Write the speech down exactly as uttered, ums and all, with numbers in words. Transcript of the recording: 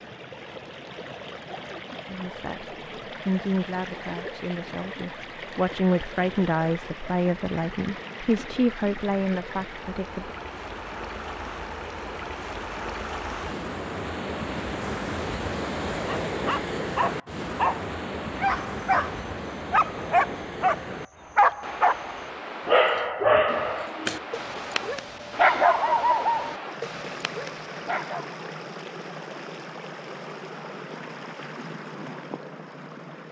Is that thinking glad crouch in the shelter, watching with frightened eyes the play of the lightning. His chief hope lay in the fact that it could